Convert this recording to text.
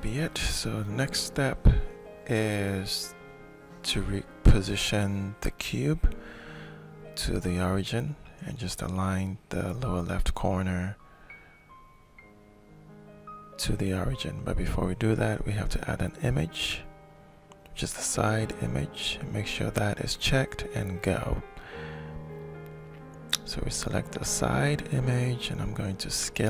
be it. So the next step is to reposition the cube to the origin and just align the lower left corner to the origin. But before we do that, we have to add an image, which is the side image, and make sure that is checked and go. So we select the side image and I'm going to scale